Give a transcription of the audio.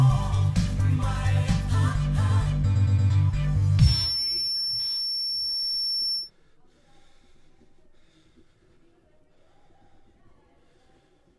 (no speech)